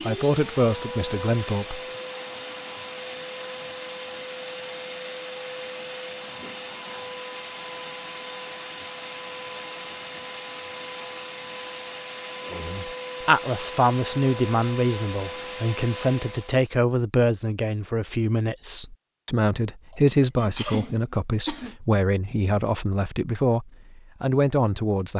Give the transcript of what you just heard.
I thought at first that Mr. Glenthorpe Atlas found this new demand reasonable and consented to take over the burden again for a few minutes. Dismounted, hid his bicycle in a coppice, wherein he had often left it before, and went on towards the